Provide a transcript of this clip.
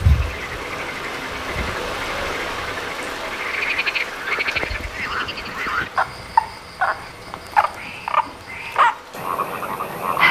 (no speech)